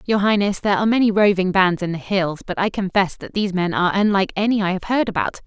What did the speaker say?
Your Highness, there are many roving bands in the hills, but I confess that these men are unlike any I have heard about.